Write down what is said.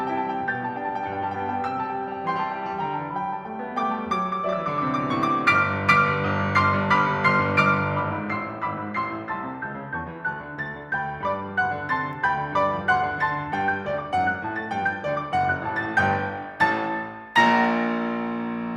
(no speech)